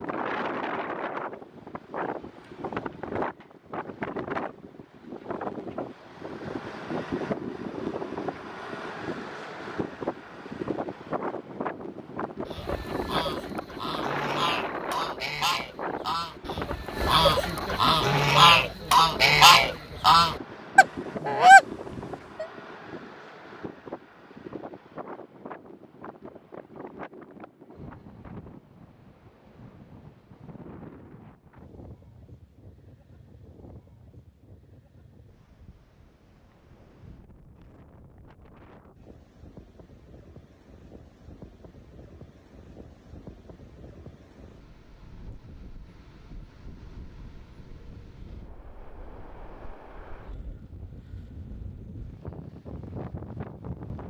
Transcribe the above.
(no speech)